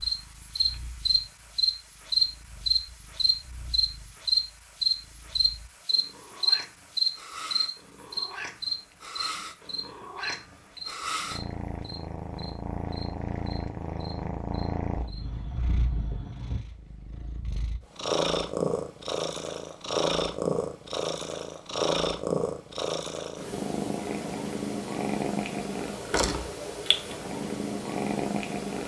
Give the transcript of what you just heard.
(no speech)